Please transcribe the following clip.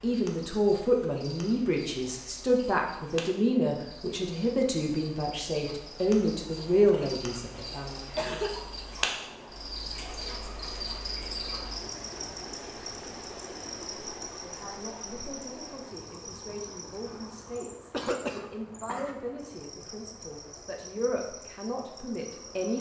Even the tall footman in knee breeches stood back with a demeanour which had hitherto been vouchsafed only to the real ladies of the family. They had not little difficulty in persuading Balkan states of the inviolability of the principle that Europe cannot permit any